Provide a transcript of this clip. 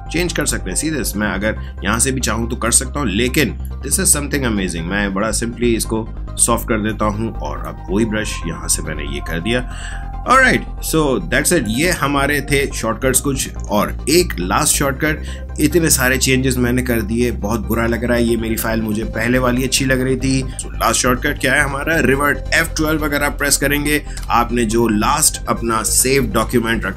Change कर सकते हैं सीधे। मैं अगर यहाँ से भी चाहूँ तो कर सकता हूँ, लेकिन दिस इज समथिंग अमेजिंग। मैं बड़ा सिंपली इसको सॉफ्ट कर देता हूँ और अब वही ब्रश यहाँ से मैंने ये कर दिया। Alright, so that's it. ये हमारे थे शॉर्टकट्स कुछ, और एक लास्ट शॉर्टकट। इतने सारे चेंजेस मैंने कर दिए, बहुत बुरा लग रहा है। ये मेरी फाइल मुझे पहले वाली अच्छी लग रही थी। सो लास्ट शॉर्टकट क्या है हमारा? रिवर्ट F12 अगर आप प्रेस करेंगे, आपने जो लास्ट अपना सेव डॉक्यूमेंट रखा